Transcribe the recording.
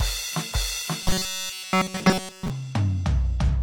(no speech)